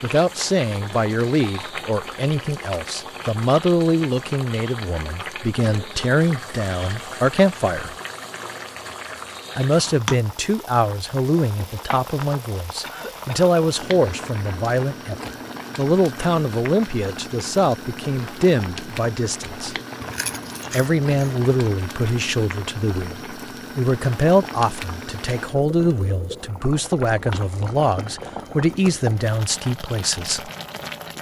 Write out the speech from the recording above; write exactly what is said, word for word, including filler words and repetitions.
without saying by your leave or anything else. The motherly-looking native woman began tearing down our campfire. I must have been two hours hallooing at the top of my voice until I was hoarse from the violent effort. The little town of Olympia to the south became dimmed by distance. Every man literally put his shoulder to the wheel. We were compelled often to take hold of the wheels to boost the wagons over the logs or to ease them down steep places.